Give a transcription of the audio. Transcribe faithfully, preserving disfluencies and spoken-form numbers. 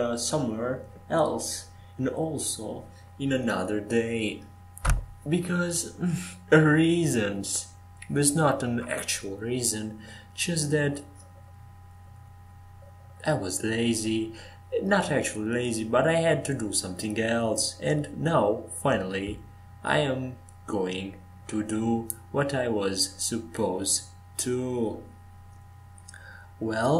uh, somewhere else, and also in another day. Because reasons was not an actual reason, just that I was lazy. Not actually lazy, but I had to do something else, and now, finally, I am going to do what I was supposed to. Well,